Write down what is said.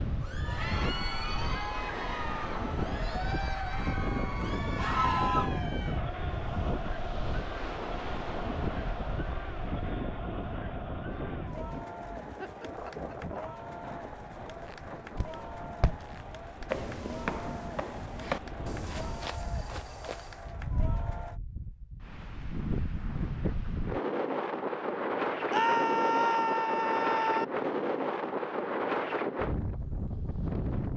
(no speech)